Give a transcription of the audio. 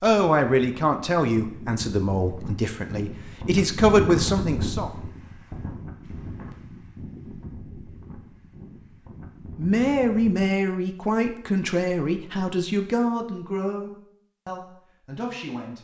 "Oh, I really can't tell you," answered the Mole indifferently. "It is covered with something soft." "Mary, Mary, quite contrary, how does your garden grow?" And off she went.